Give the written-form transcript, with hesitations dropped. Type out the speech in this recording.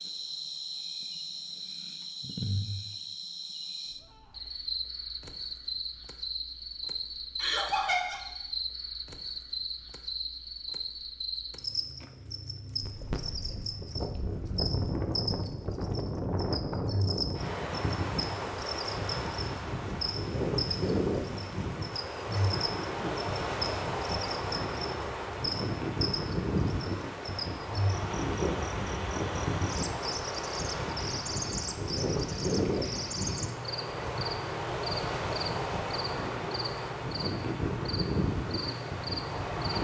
(no speech)